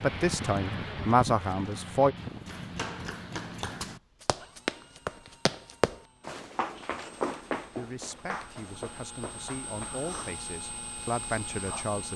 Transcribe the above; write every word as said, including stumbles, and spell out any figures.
But this time, Mazahan was fighting. The respect he was accustomed to see on all faces, Glad Venturer Charles